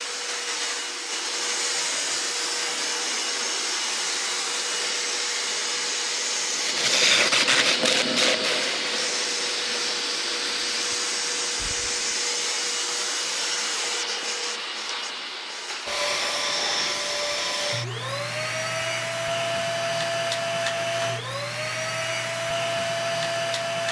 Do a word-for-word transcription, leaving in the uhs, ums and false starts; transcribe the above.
(no speech)